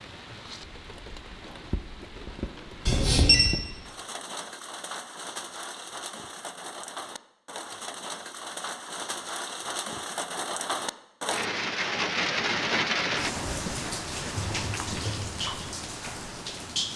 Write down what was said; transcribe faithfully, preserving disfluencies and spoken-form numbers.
(no speech)